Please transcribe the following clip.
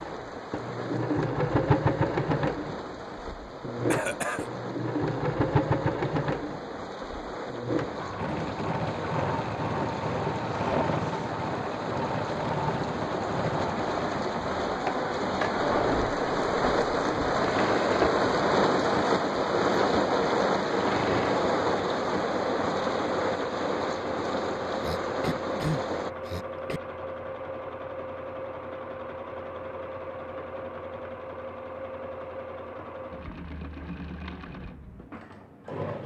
(no speech)